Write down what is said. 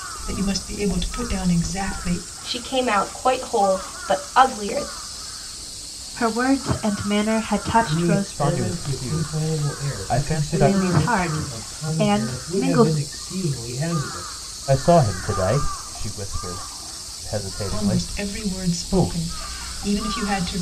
that you must be able to put down exactly. She came out quite whole, but uglier. Her words and manner had touched Rose's heart, and mingled. I saw him today, she whispered, hesitatingly. Almost every word spoken, even if you had to